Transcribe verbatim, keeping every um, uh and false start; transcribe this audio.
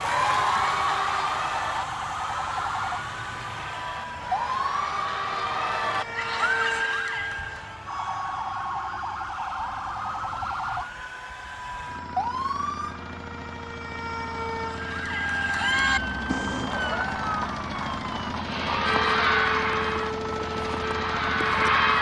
(no speech)